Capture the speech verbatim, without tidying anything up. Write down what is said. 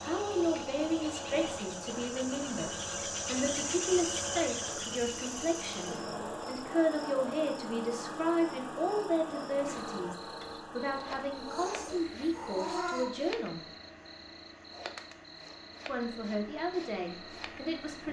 How are your various dresses to be remembered, and the particular state of your complexion and curl of your hair to be described in all their diversities without having constant recourse to a journal? One saw her the other day, and it was